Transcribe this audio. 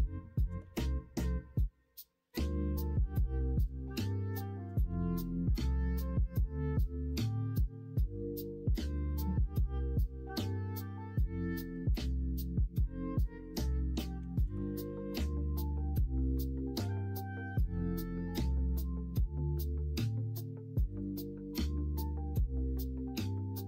(no speech)